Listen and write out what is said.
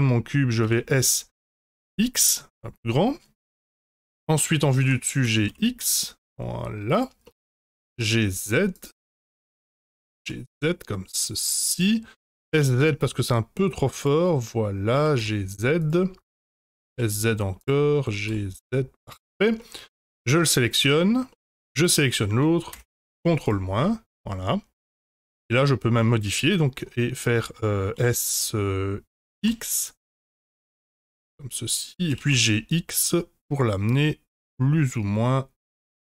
mon cube, je vais S, X, un plus grand. Ensuite, en vue du dessus, j'ai X, voilà. J'ai Z comme ceci. SZ parce que c'est un peu trop fort, voilà, j'ai Z. SZ encore, j'ai Z, parfait. Je le sélectionne, je sélectionne l'autre, CTRL-, voilà. Et là, je peux même modifier, donc, et faire SX, comme ceci, et puis GX pour l'amener plus ou moins